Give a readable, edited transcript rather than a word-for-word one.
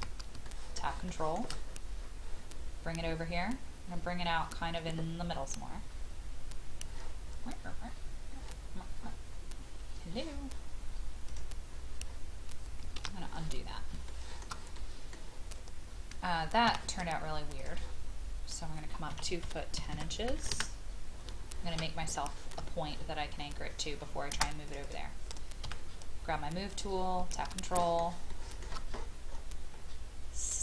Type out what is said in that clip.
tap control, bring it over here, and bring it out kind of in the middle somewhere. Hello. I'm going to undo that. That turned out really weird. So I'm going to come up 2 foot 10 inches. I'm going to make myself a point that I can anchor it to before I try and move it over there. Grab my move tool, tap control,